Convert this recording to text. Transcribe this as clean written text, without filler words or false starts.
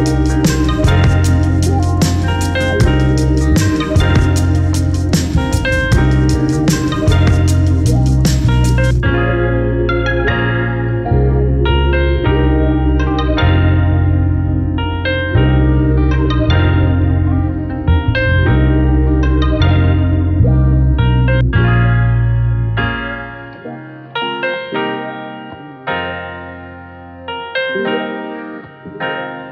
(no speech)